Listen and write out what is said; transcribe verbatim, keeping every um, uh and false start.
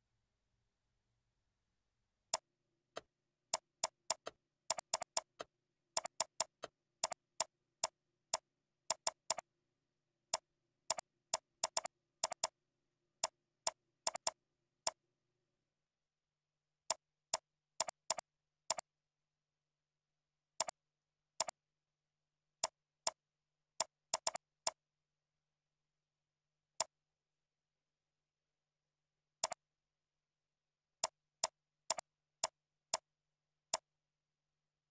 (no speech)